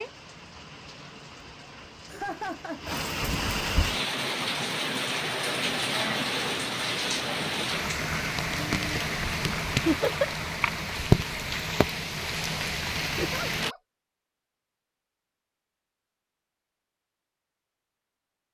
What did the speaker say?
(no speech)